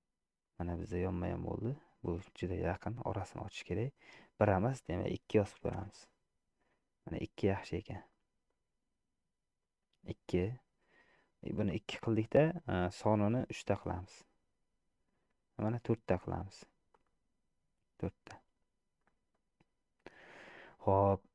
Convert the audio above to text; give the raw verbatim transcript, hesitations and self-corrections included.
Mana bizda yonma ham bo'ldi. Bu juda yaqin, orasini ochish kerak. Bir emas, demak ikki yozib ko'ramiz. Mana ikki yaxshi ekan. ikki. Buni ikki qildikda, sonini uch ta qilamiz. Mana to'rt ta qilamiz. to'rt ta. Xo'p,